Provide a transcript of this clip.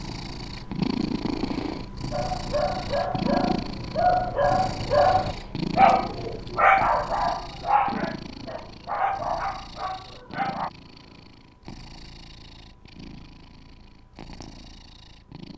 (no speech)